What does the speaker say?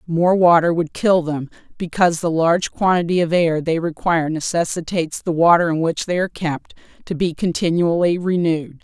More water would kill them because the large quantity of air they require necessitates the water in which they are kept to be continually renewed.